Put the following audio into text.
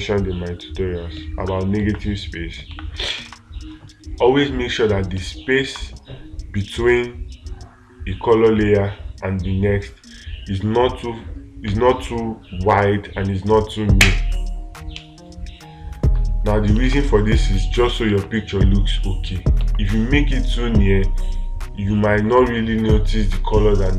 In my tutorials about negative space, always make sure that the space between a color layer and the next is not too wide and is not too near. Now the reason for this is just so your picture looks okay. If you make it too near, you might not really notice the colors and